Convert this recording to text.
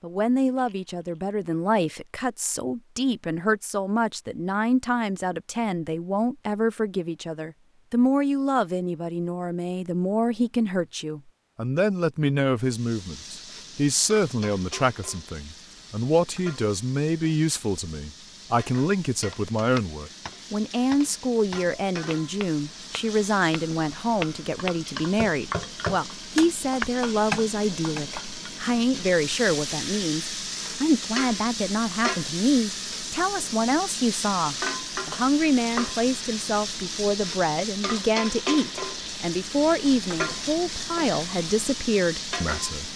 But when they love each other better than life, it cuts so deep and hurts so much that 9 times out of 10, they won't ever forgive each other. The more you love anybody, Nora May, the more he can hurt you. And then let me know of his movements. He's certainly on the track of something, and what he does may be useful to me. I can link it up with my own work. When Anne's school year ended in June, she resigned and went home to get ready to be married. Well, he said their love was idyllic. I ain't very sure what that means. I'm glad that did not happen to me. Tell us what else you saw. The hungry man placed himself before the bread and began to eat, and before evening the whole pile had disappeared. Matter.